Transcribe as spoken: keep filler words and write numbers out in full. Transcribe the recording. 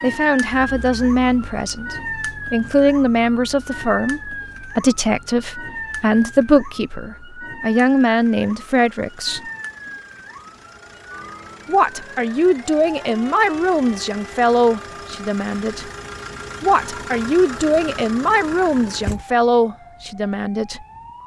They found half a dozen men present, including the members of the firm, a detective, and the bookkeeper, a young man named Fredericks. "What are you doing in my rooms, young fellow?" she demanded. "What are you doing in my rooms, young fellow?" she demanded.